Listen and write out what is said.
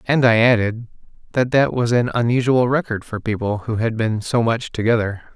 And I added that that was an unusual record for people who had been so much together.